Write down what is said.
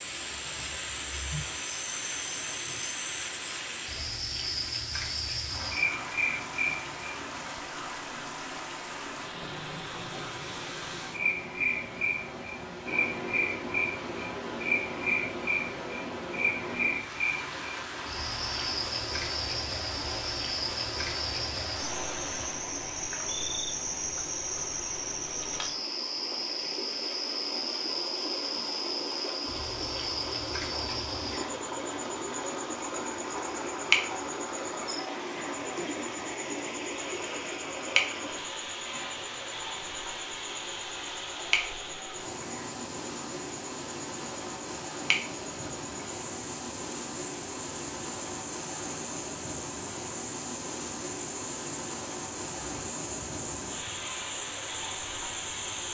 (no speech)